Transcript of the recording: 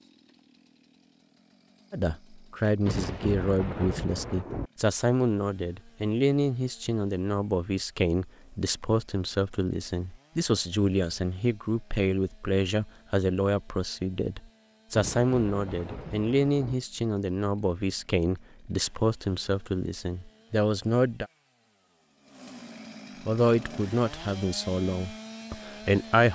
"Father," cried Mrs. Gilroy breathlessly. Sir Simon nodded, and leaning his chin on the knob of his cane, disposed himself to listen. This was Julius, and he grew pale with pleasure as the lawyer proceeded. Sir Simon nodded, and leaning his chin on the knob of his cane, disposed himself to listen. There was no doubt, although it could not have been so long, and I